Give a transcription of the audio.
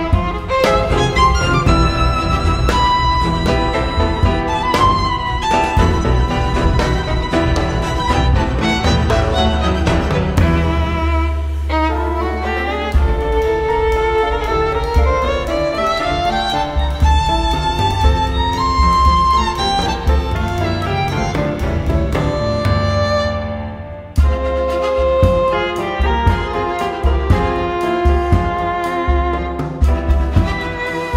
(no speech)